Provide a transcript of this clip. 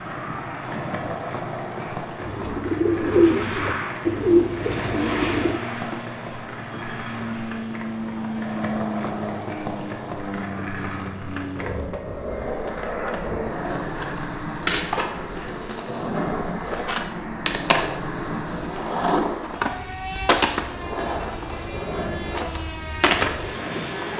(no speech)